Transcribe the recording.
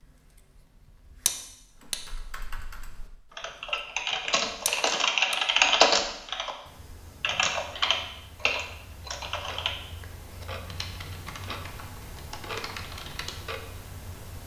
(no speech)